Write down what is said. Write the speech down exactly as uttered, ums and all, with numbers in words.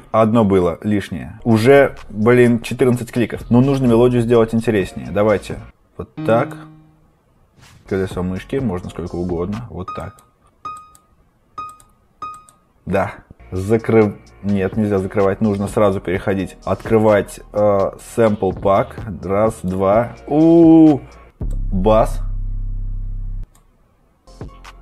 Одно было лишнее. Уже, блин, четырнадцать кликов. Но нужно мелодию сделать интереснее. Давайте вот так. Колесо мышки, можно сколько угодно. Вот так. Да. Закрыв... Нет, нельзя закрывать. Нужно сразу переходить. Открывать э, sample pack. Раз, два. У-у-у. Бас.